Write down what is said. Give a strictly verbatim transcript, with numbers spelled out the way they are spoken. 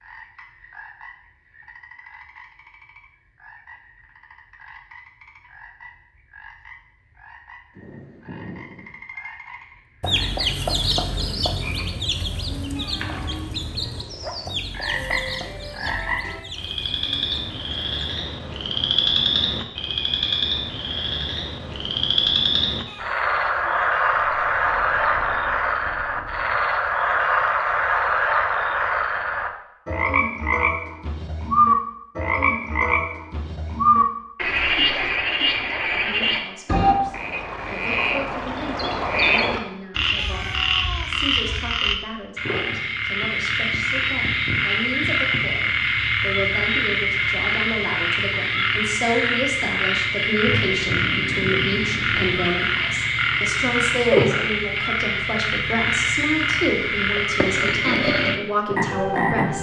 and so re-establish the communication between the beach and Roman ice. The strong slaves and the cooked and flesh for grass smile too in waits for his attack at the walking tower of grass.